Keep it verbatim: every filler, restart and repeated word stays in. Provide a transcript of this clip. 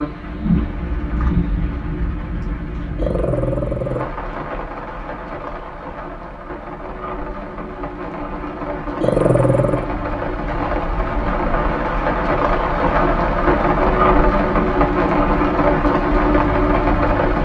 (no speech)